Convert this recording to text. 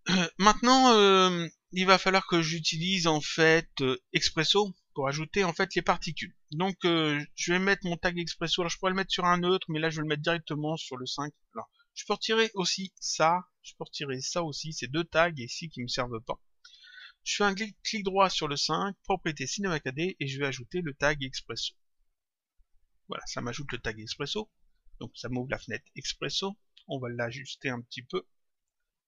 Maintenant, il va falloir que j'utilise en fait Expresso pour ajouter en fait les particules. Donc je vais mettre mon tag Expresso. Alors je pourrais le mettre sur un neutre, mais là je vais le mettre directement sur le 5. Alors, je peux retirer aussi ça, je peux retirer ça aussi, ces deux tags ici qui ne me servent pas. Je fais un clic droit sur le 5, propriété CinemaKD, et je vais ajouter le tag Expresso. Voilà, ça m'ajoute le tag Expresso. Donc ça m'ouvre la fenêtre Expresso. On va l'ajuster un petit peu.